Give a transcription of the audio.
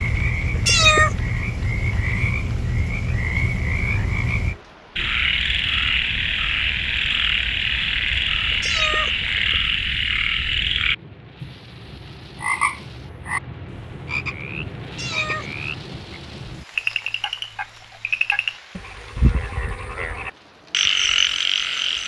(no speech)